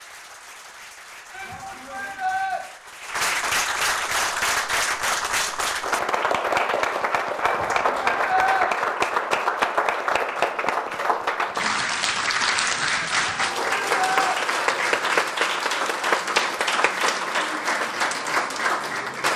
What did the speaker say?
(no speech)